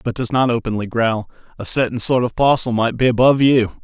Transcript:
but does not openly growl. A certain sort of parcel might be above you.